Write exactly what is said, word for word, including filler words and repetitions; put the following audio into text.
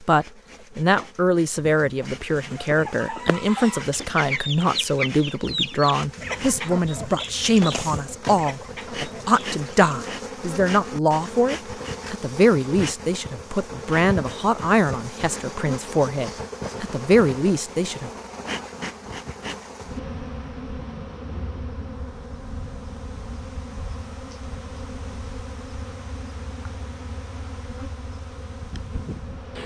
But, in that early severity of the Puritan character, an inference of this kind could not so indubitably be drawn. This woman has brought shame upon us all, and ought to die. Is there not law for it? At the very least, they should have put the brand of a hot iron on Hester Prynne's forehead. At the very least, they should have...